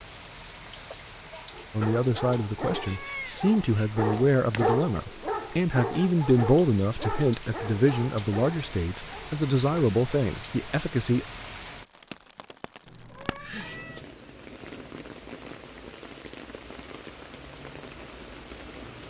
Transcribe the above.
on the other side of the question seem to have been aware of the dilemma, and have even been bold enough to hint at the division of the larger states as a desirable thing. The efficacy